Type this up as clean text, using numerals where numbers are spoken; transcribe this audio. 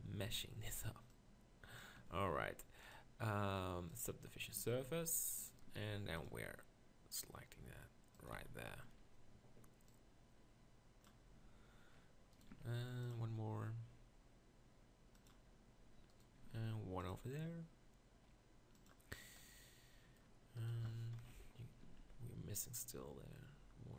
meshing this up. All right, subdivision surface, and then we're selecting that right there. And one more, and one over there. We're missing still there.